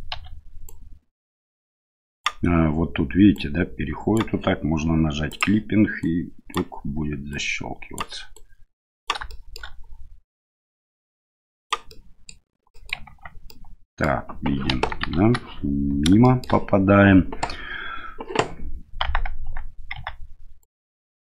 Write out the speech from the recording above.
Вот тут видите, да, переходит вот так. Можно нажать клиппинг и только будет защелкиваться. Так, видим, да? Мимо попадаем.